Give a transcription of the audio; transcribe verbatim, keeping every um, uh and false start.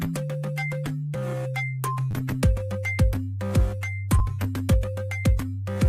(no speech)